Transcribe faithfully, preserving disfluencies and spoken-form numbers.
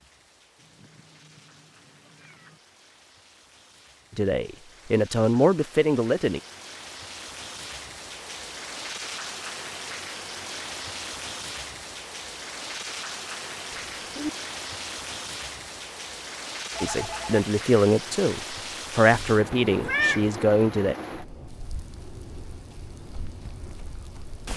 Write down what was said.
today, in a tone more befitting the litany. Accidentally feeling it too, for after repeating, she is going today.